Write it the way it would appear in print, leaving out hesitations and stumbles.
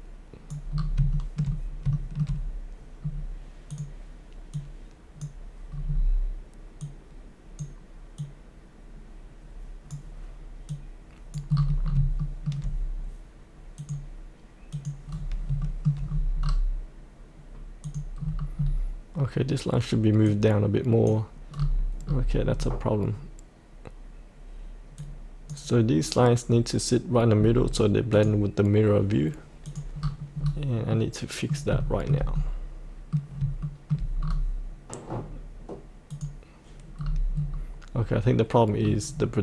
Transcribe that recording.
Okay, this line should be moved down a bit more. Okay, that's a problem. So these lines need to sit right in the middle so they blend with the mirror view. And I need to fix that right now. Okay, I think the problem is the